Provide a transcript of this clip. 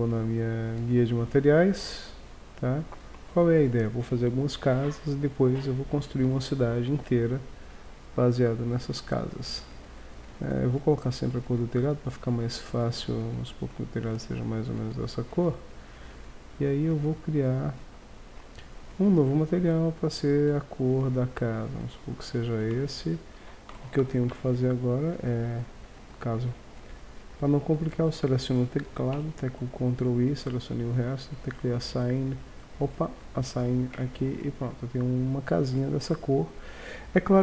Na minha guia de materiais, tá? Qual é a ideia? Vou fazer algumas casas e depois eu vou construir uma cidade inteira baseada nessas casas. Eu vou colocar sempre a cor do telhado para ficar mais fácil, vamos supor que o telhado seja mais ou menos dessa cor. E aí eu vou criar um novo material para ser a cor da casa, vamos supor que seja esse. O que eu tenho que fazer agora é, para não complicar, eu seleciono o teclado, com Ctrl I, selecionei o resto, teclei Assign, Assign aqui e pronto, eu tenho uma casinha dessa cor. É claro